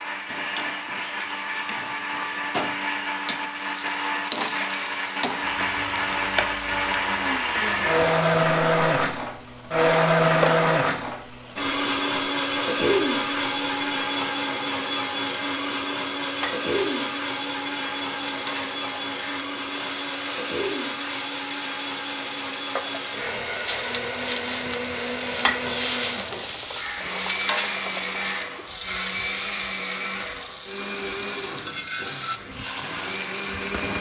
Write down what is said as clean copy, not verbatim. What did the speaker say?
(no speech)